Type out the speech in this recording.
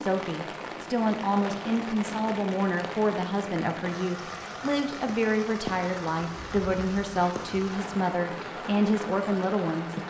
Sophie, still an almost inconsolable mourner for the husband of her youth, lived a very retired life, devoting herself to his mother and his orphan little ones.